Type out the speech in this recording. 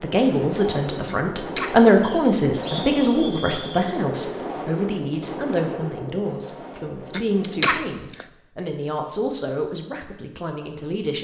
The gables are turned to the front, and there are cornices as big as all the rest of the house, over the eaves and over the main doors. Fluence being supreme, and in the arts also it was rapidly climbing into leadership.